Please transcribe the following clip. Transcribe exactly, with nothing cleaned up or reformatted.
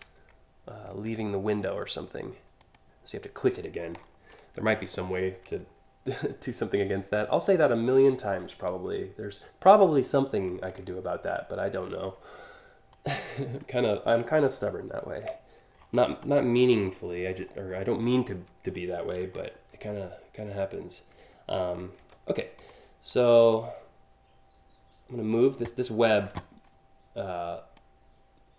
uh, leaving the window or something. So you have to click it again. There might be some way to do something against that. I'll say that a million times probably. There's probably something I could do about that, but I don't know. kind of, I'm kind of stubborn that way. Not not meaningfully, I just, or I don't mean to to be that way, but it kind of kind of happens. Um, okay, so I'm gonna move this this web uh,